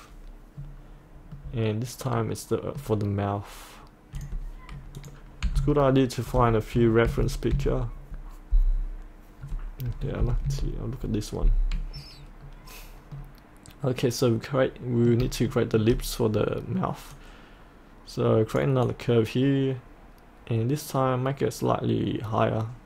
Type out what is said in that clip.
and this time it's for the mouth. It's a good idea to find a few reference picture. Okay, I'll look at this one. Okay, so we need to create the lips for the mouth. So create another curve here, and this time make it slightly higher